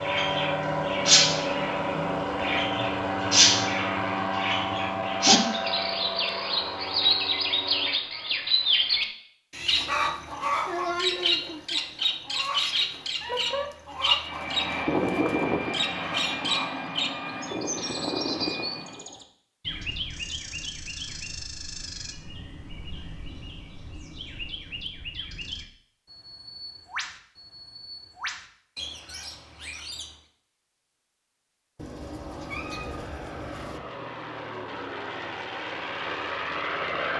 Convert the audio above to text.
(no speech)